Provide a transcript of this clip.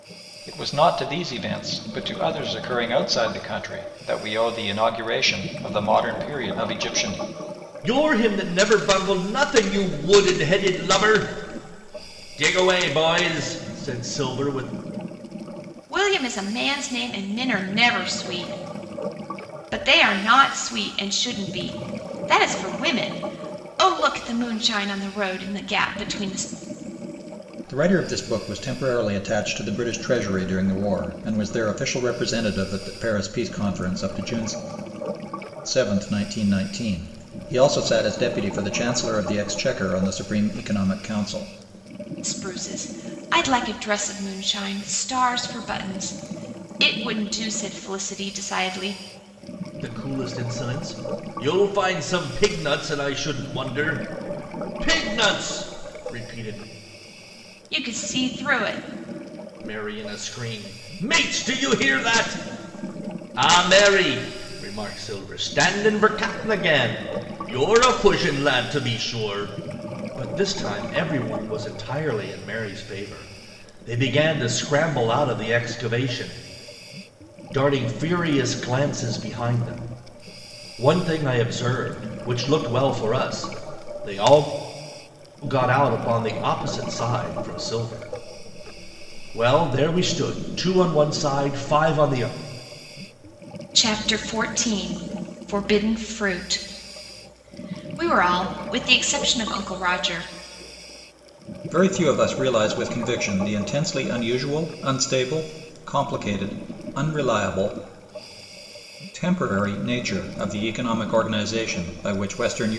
It was not to these events, but to others occurring outside the country, that we owe the inauguration of the modern period of Egyptian. You're him that never bungled nothing, you wooden-headed lubber! Dig away, boys, said Silver with... William is a man's name and men are never sweet. But they are not sweet and shouldn't be. That is for women. Oh, look at the moonshine on the road in the gap between the... The writer of this book was temporarily attached to the British Treasury during the war, and was their official representative at the Paris Peace Conference up to June 7th, 1919. He also sat as deputy for the Chancellor of the Exchequer on the Supreme Economic Council. Spruces. I'd like a dress of moonshine with stars for buttons. It wouldn't do, said Felicity decidedly. The coolest insolence. You'll find some pig nuts, and I shouldn't wonder. Pig nuts! Repeated. You could see through it. Mariana screamed. Mates, do you hear that? Ah, Mary, remarked Silver, standing for captain again. You're a pushing lad, to be sure. But this time everyone was entirely in Mary's favor. They began to scramble out of the excavation, darting furious glances behind them. One thing I observed, which looked well for us, they all got out upon the opposite side from Silver. Well, there we stood, 2 on one side, 5 on the other. Chapter 14, Forbidden Fruit. We were all, with the exception of Uncle Roger. Very few of us realized with conviction the intensely unusual, unstable, complicated, unreliable, temporary nature of the economic organization by which Western